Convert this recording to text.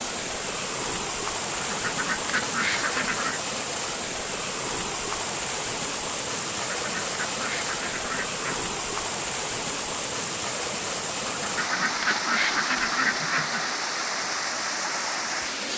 (no speech)